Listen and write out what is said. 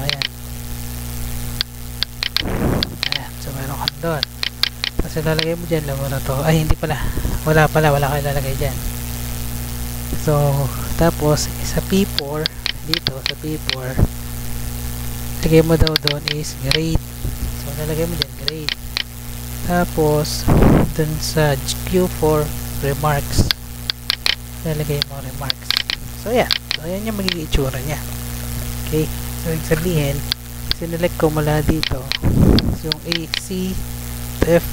Ayan. Ayan. So meron ka doon. Tapos lalagay mo dyan, laboratory. Ay, hindi pala. Wala kayo lalagay dyan. So, tapos sa P4, dito sa P4, lagay mo daw doon is grade. So, lalagay mo dyan, grade. Tapos, dun sa Q4, remarks. Lalagay mo remarks. So, yan. So, yan yung magiging itsura niya. Okay. So, ibig sabihin, sinelect ko mula dito. So, yung A, C, F,